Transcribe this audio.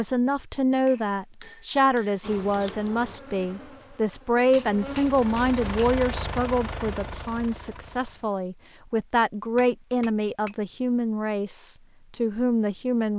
was enough to know that, shattered as he was and must be, this brave and single-minded warrior struggled for the time successfully with that great enemy of the human race, to whom the human